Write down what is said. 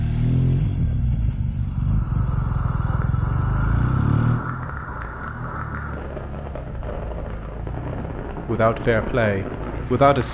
Without fair play, without a